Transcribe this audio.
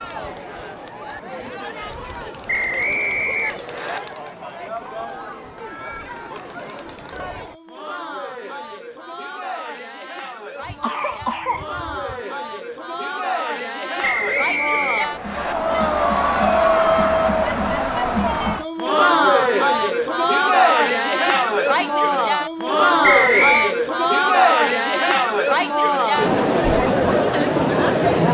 Right.